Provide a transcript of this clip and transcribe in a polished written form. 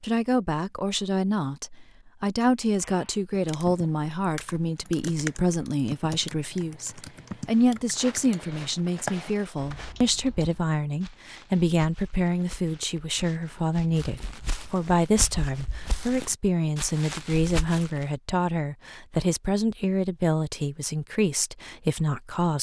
Should I go back, or should I not? I doubt he has got too great a hold in my heart for me to be easy presently if I should refuse. And yet this gypsy information makes me fearful. Finished her bit of ironing, and began preparing the food she was sure her father needed. For by this time, her experience in the degrees of hunger had taught her that his present irritability was increased, if not caused,